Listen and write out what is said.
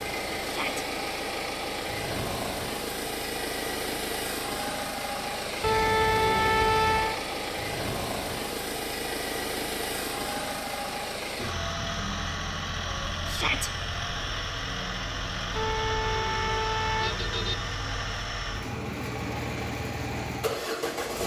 (no speech)